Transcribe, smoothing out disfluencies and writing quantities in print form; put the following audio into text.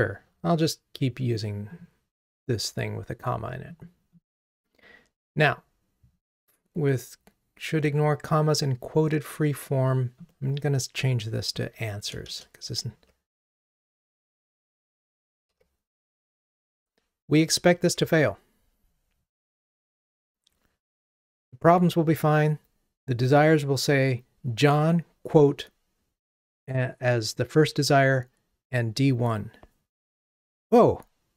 Sure, I'll just keep using this thing with a comma in it. Now, with should ignore commas in quoted free form, I'm going to change this to answers because this. We expect this to fail. The problems will be fine. The desires will say John, quote, as the first desire, and D1. Oh,